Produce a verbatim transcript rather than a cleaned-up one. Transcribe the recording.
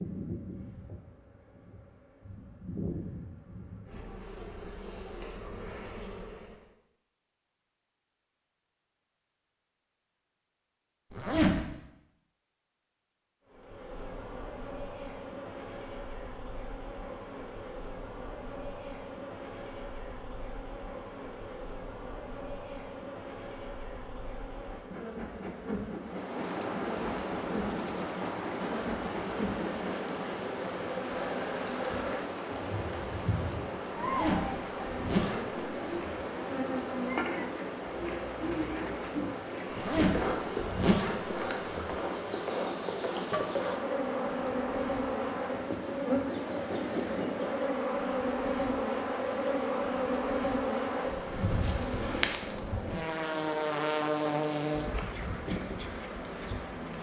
(no speech)